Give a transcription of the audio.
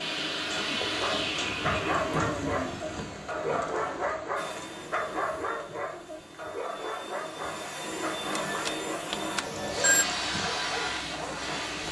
(no speech)